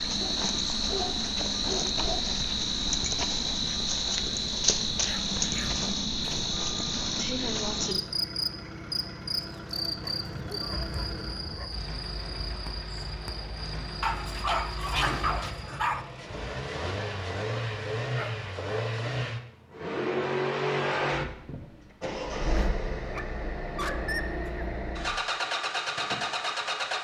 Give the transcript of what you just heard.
(no speech)